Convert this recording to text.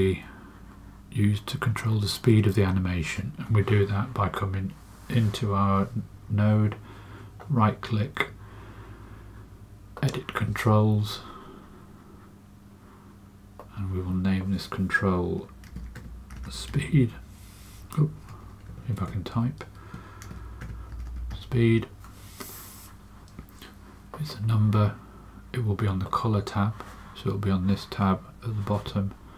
used to control the speed of the animation, and we do that by coming into our node, right click, edit controls, and we will name this control speed. Oh, if I can type, speed. It's a number. It will be on the color tab, so it will be on this tab at the bottom.